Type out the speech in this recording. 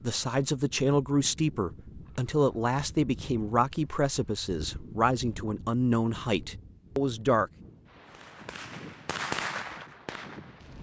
The sides of the channel grew steeper, until at last they became rocky precipices rising to an unknown height. It was dark.